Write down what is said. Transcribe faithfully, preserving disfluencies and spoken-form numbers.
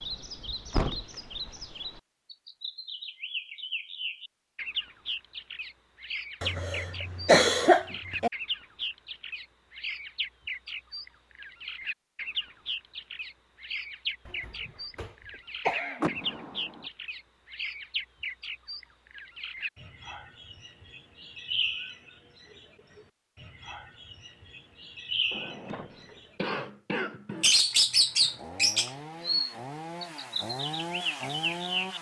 (no speech)